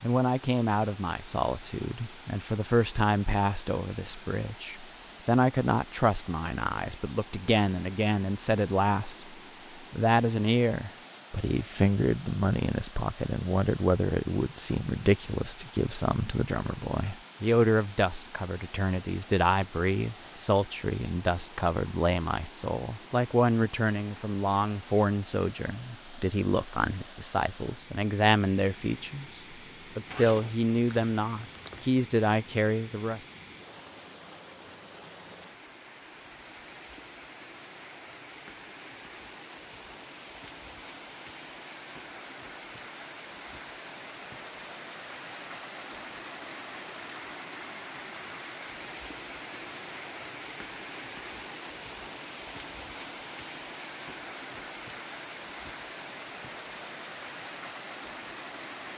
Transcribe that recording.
And when I came out of my solitude, and for the first time passed over this bridge, then I could not trust mine eyes, but looked again and again, and said at last, "That is an ear." But he fingered the money in his pocket and wondered whether it would seem ridiculous to give some to the drummer boy. The odor of dust-covered eternities did I breathe. Sultry and dust-covered lay my soul. Like one returning from long foreign sojourn, did he look on his disciples and examine their features. But still he knew them not. Keys did I carry, the rest.